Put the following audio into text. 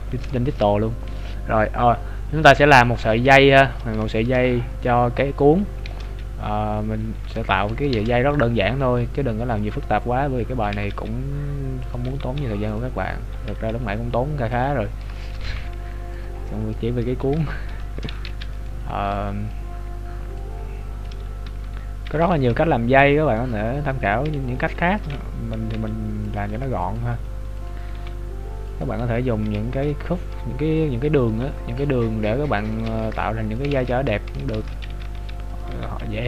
lên title luôn. Rồi chúng ta sẽ làm một sợi dây ha, một sợi dây cho cái cuốn. Mình sẽ tạo cái sợi dây rất đơn giản thôi, chứ đừng có làm gì phức tạp quá, vì cái bài này cũng không muốn tốn nhiều thời gian của các bạn. Thực ra lúc nãy cũng tốn khá rồi, chỉ về cái cuốn. Có rất là nhiều cách làm dây, các bạn có thể tham khảo những cách khác. Mình thì mình làm cho nó gọn ha. Các bạn có thể dùng những cái khúc, những cái đường á, những cái đường để các bạn tạo thành những cái dây cho nó đẹp cũng được. Dễ